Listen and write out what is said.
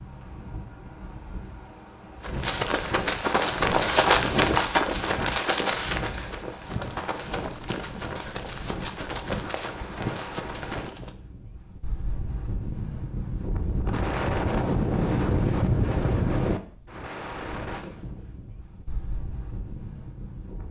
(no speech)